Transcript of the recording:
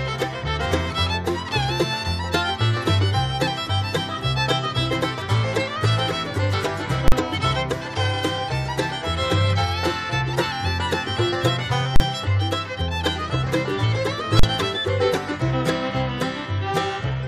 (no speech)